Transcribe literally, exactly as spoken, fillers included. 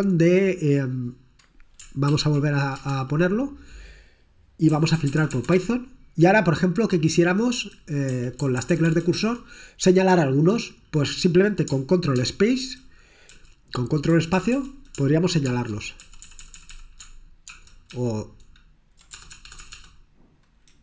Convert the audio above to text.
de... Eh, vamos a volver a, a ponerlo y vamos a filtrar por Python. Y ahora, por ejemplo, que quisiéramos eh, con las teclas de cursor señalar algunos, pues simplemente con control space, con control espacio, podríamos señalarlos. O